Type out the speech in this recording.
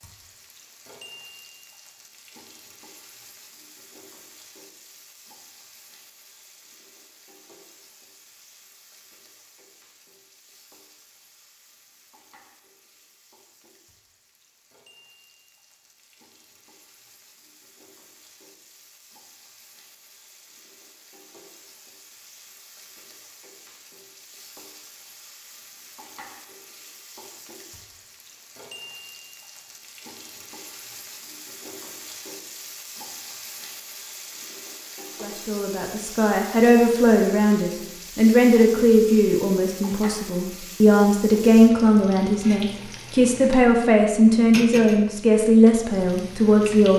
All about the sky had overflowed around it, and rendered a clear view almost impossible. The arms that again clung around his neck kissed the pale face and turned his own, scarcely less pale, towards the old